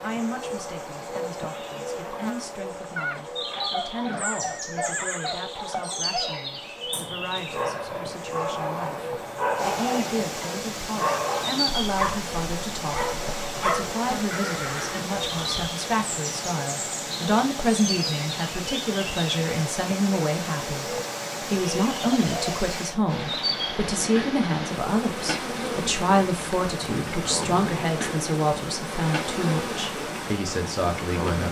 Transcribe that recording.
I am much mistaken if Heaven's doctrines give any strength of mind, or tend at all to make a girl adapt herself rationally to the varieties of her situation in life. They only give a little talk. Emma allowed her father to talk, but supplied her visitors in much more satisfactory style, and on the present evening had particular pleasure in sending them away happy. He was not only to quit his home, but to see it in the hands of others, a trial of fortitude which stronger heads than Sir Walter's have found too much. He said softly, going up